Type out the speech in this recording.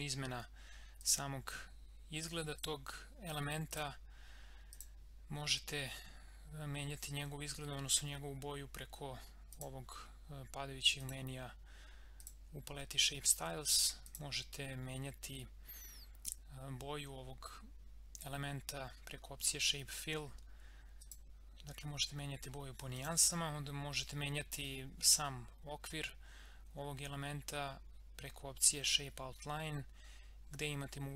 izmjena samog izgleda tog elementa. Možete menjati njegov izgled, odnosno njegovu boju preko ovog padajućeg menija u paleti Shape Styles. Možete menjati boju ovog elementa preko opcije Shape Fill. Dakle, možete menjati boju po nijansama, onda možete menjati sam okvir ovog elementa preko opcije Shape Outline, gdje imate